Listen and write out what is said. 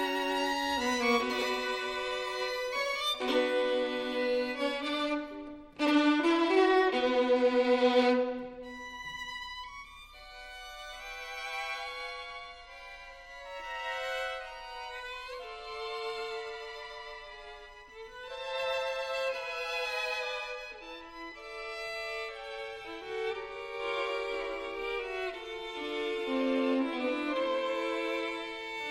(no speech)